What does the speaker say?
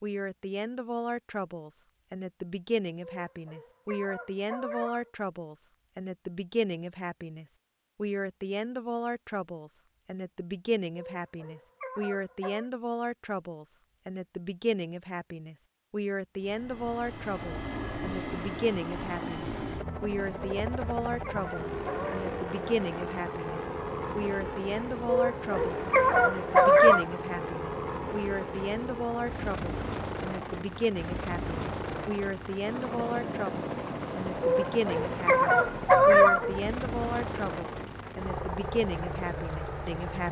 We are at the end of all our troubles and at the beginning of happiness. We are at the end of all our troubles and at the beginning of happiness. We are at the end of all our troubles and at the beginning of happiness. We are at the end of all our troubles and at the beginning of happiness. We are at the end of all our troubles and at the beginning of happiness. We are at the end of all our troubles and at the beginning of happiness. We are at the end of all our troubles and at the beginning of happiness. We are at the end of all our troubles and at the beginning of happiness. We are at the end of all our troubles and at the beginning of happiness. We are at the end of all our troubles and at the beginning of happiness.